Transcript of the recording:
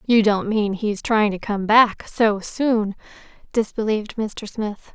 You don't mean he's trying to come back so soon, disbelieved Mr. Smith.